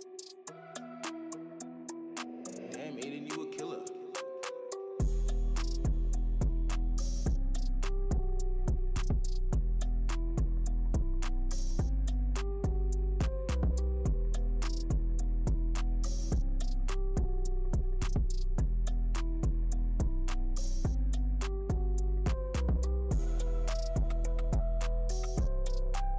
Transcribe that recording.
Damn, Aiden, you a killer.